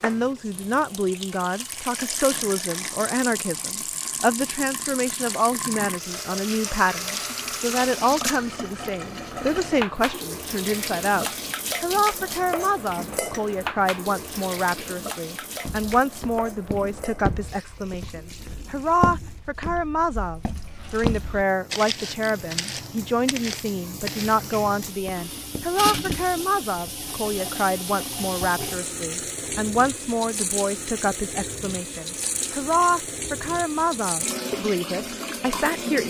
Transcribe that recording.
And those who do not believe in God talk of socialism or anarchism, of the transformation of all humanity on a new pattern, so that it all comes to the same. They're the same questions turned inside out. Hurrah for Karamazov! Kolya cried once more rapturously, and once more the boys took up his exclamation. Hurrah for Karamazov! During the prayer, like the cherubim, he joined in the singing, but did not go on to the end. Hurrah for Karamazov! Kolya cried once more rapturously, and once more the boys took up his exclamation. Hurrah for Karamazov! Believe it, I sat here